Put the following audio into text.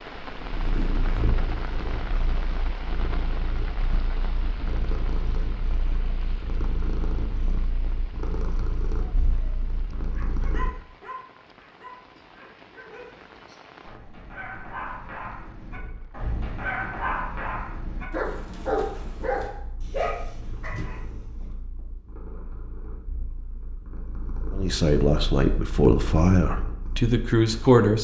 Side last night before the fire. To the crew's quarters.